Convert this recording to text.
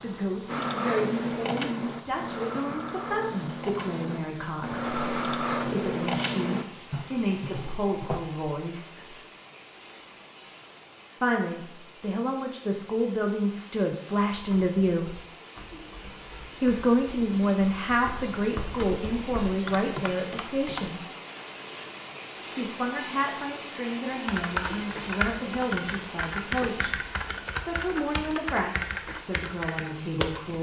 The ghost is very beautiful statue adorns the fountain, declared Mary Cox. If it were she, in a sepulchral voice. Finally, the hill on which the school building stood flashed into view. He was going to meet more than half the great school informally right there at the station. She swung her hat-like strings in her hand and she went up the hill when she spied the coach. "That's her morning on the track," said the girl on the table cruelly.